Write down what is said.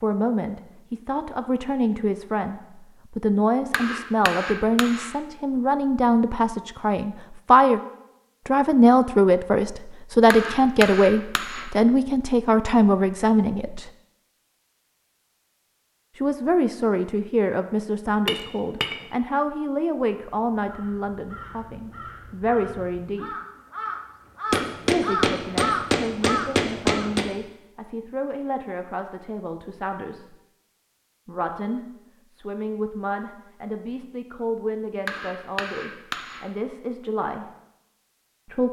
For a moment he thought of returning to his friend, but the noise and the smell of the burning sent him running down the passage crying, "Fire! Drive a nail through it first, so that it can't get away. Then we can take our time over examining it." She was very sorry to hear of Mr. Saunders' cold, and how he lay awake all night in London coughing. Very sorry indeed. "Busy, Kitchener," said Eustace the following day, as he threw a letter across the table to Saunders. "Rotten, swimming with mud, and a beastly cold wind against us all day, and this is July.